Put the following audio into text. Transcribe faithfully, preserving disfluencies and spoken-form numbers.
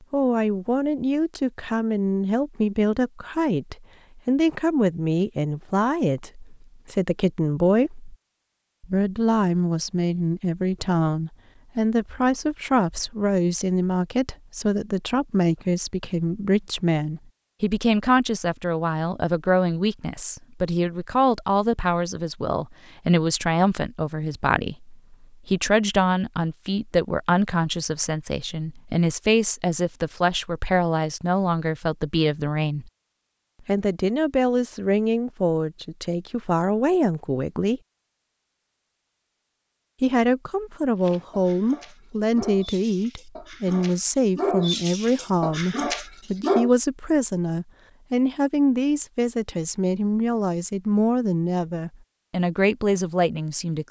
Oh, I wanted you to come and help me build a kite, and then come with me and fly it," said the Kitten boy. Red lime was made in every town, and the price of traps rose in the market, so that the trap makers became rich men. He became conscious after a while of a growing weakness, but he had recalled all the powers of his will, and it was triumphant over his body. He trudged on on feet that were unconscious of sensation, and his face, as if the flesh were paralyzed, no longer felt the beat of the rain. "And the dinner bell is ringing for to take you far away, Uncle Wiggily." He had a comfortable home, plenty to eat, and was safe from every harm. But he was a prisoner, and having these visitors made him realize it more than ever. And a great blaze of lightning seemed to